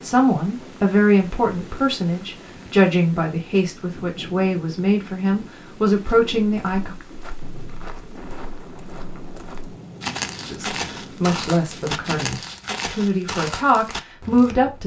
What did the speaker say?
Someone, a very important personage, judging by the haste with which way was made for him, was approaching the icon. Much less for the cardinal. Opportunity for a talk moved up to